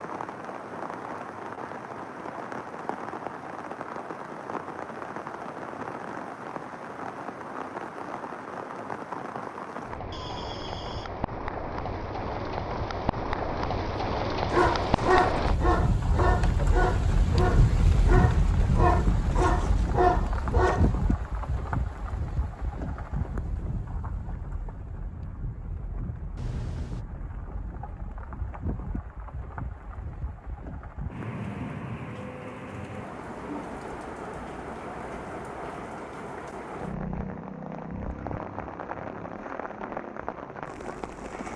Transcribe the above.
(no speech)